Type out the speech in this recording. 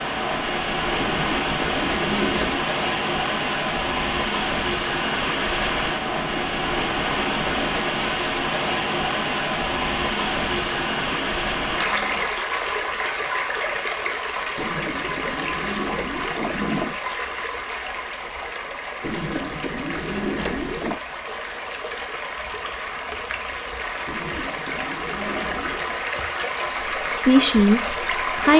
Species